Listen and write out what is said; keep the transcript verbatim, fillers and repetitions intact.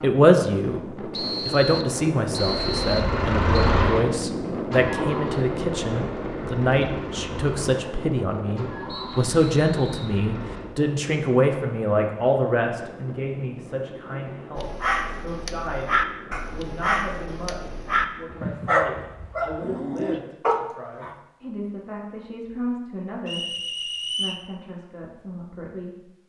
"It was you, if I don't deceive myself," he said, in a broken voice, "that came into the kitchen the night she took such pity on me, was so gentle to me, didn't shrink away from me like all the rest, and gave me such kind help. Those died would not have been much. What can I say? I would have lived," she cried. "It is the fact that she is promised to another," laughed Francesca somewhat pertly.